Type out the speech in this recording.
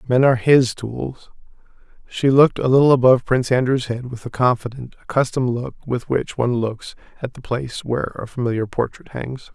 Men are his tools. She looked a little above Prince Andrew's head with the confident, accustomed look with which one looks at the place where a familiar portrait hangs.